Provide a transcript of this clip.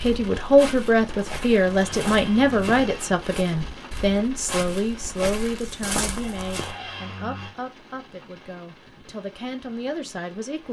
Katie would hold her breath with fear lest it might never right itself again. Then, slowly, slowly the turn would be made, and up, up, up it would go, till the cant on the other side was equal.